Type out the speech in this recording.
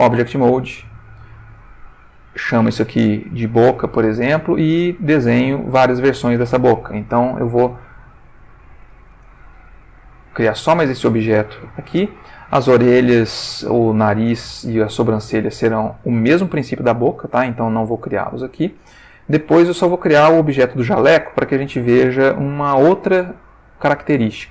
Object Mode, chamo isso aqui de boca, por exemplo, e desenho várias versões dessa boca. Então eu vou criar só mais esse objeto aqui. As orelhas, o nariz e a sobrancelha serão o mesmo princípio da boca, tá? Então não vou criá-los aqui. Depois eu só vou criar o objeto do jaleco para que a gente veja uma outra característica.